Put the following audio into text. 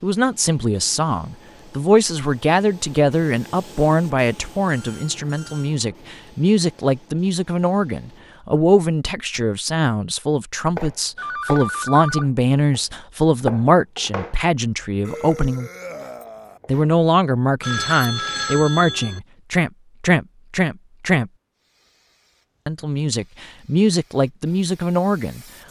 It was not simply a song. The voices were gathered together and upborne by a torrent of instrumental music, music like the music of an organ, a woven texture of sounds, full of trumpets, full of flaunting banners, full of the march and pageantry of opening. They were no longer marking time, they were marching, tramp, tramp, tramp, tramp. Mental music, music like the music of an organ,